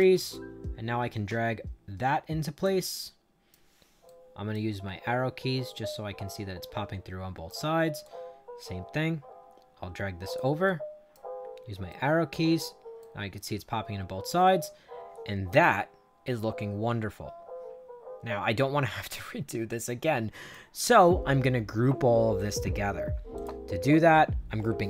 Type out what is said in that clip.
and now I can drag that into place. I'm going to use my arrow keys just so I can see that it's popping through on both sides. Same thing. I'll drag this over, use my arrow keys. Now you can see it's popping in on both sides, and that is looking wonderful. Now, I don't want to have to redo this again, so I'm going to group all of this together. To do that, I'm grouping